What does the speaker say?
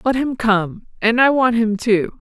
Let him come, and I want him too.